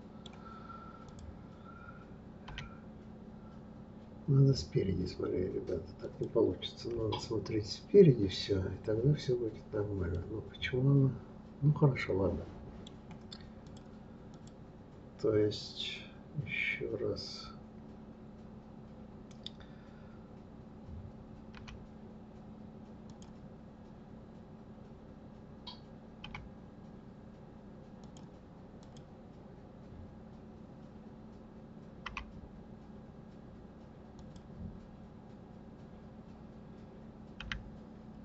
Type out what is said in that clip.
Надо спереди смотреть, ребята, так не получится. Надо смотреть спереди все, и тогда все будет нормально. Ну почему? Ну хорошо, ладно. То есть, еще раз.